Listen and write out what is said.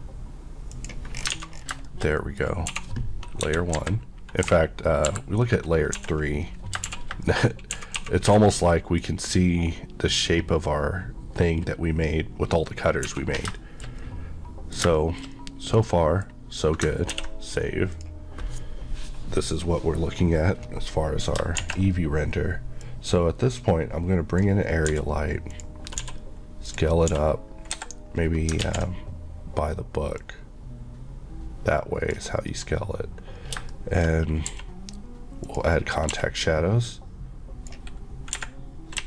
There we go. Layer 1. In fact, we look at layer 3. It's almost like we can see the shape of our thing that we made with all the cutters we made. So far, so good. Save. This is what we're looking at as far as our Eevee render. So at this point, I'm going to bring in an area light, scale it up, maybe by the book. That way is how you scale it. And we'll add contact shadows.